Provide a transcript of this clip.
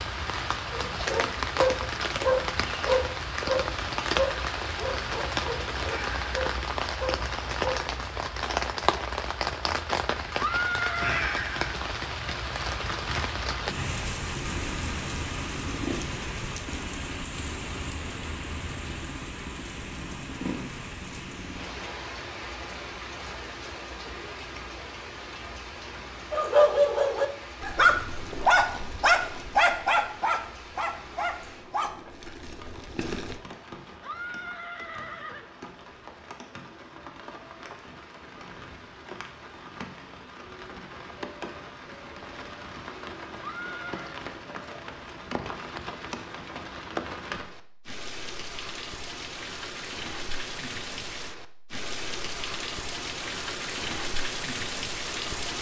(no speech)